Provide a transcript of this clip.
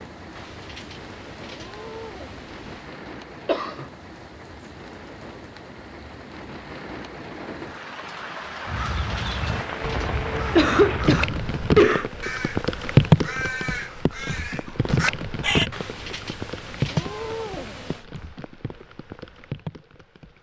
(no speech)